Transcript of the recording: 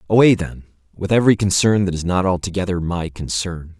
Away then, with every concern that is not altogether my concern.